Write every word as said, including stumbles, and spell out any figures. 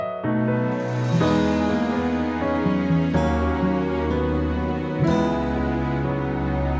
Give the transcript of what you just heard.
(no speech)